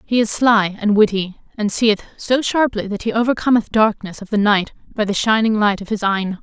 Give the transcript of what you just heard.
He is sly and witty, and seeth so sharply that he overcometh darkness of the night by the shining light of his eyne.